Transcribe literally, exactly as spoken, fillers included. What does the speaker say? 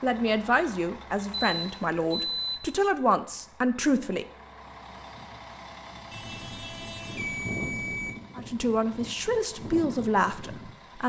Let me advise you, as a friend, my lord, to tell at once and truthfully. Right into one of his shrillest peals of laughter,